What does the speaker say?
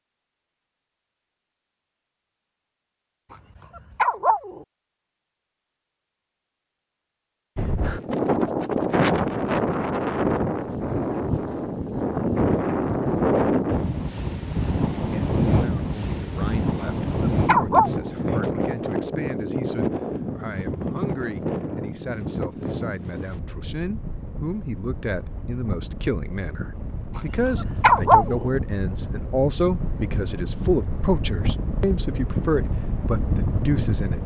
Expand as he said, "I am hungry," and he sat himself beside Madame Truchen, whom he looked at in the most killing manner. Because I don't know where it ends, and also because it is full of poachers. Names if you prefer it, but the deuce is in it.